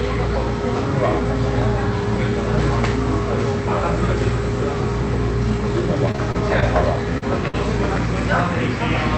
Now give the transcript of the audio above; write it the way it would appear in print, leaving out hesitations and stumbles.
(no speech)